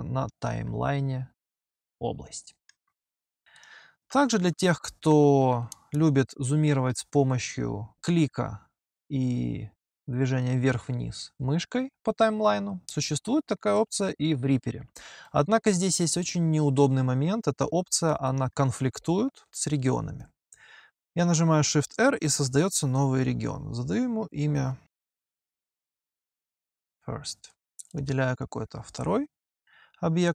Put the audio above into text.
на таймлайне область. Также для тех, кто любит зумировать с помощью клика и движения вверх-вниз мышкой по таймлайну, существует такая опция и в Reaper. Однако здесь есть очень неудобный момент. Эта опция, она конфликтует с регионами. Я нажимаю Shift-R и создается новый регион. Задаю ему имя First. Выделяю какой-то второй объект.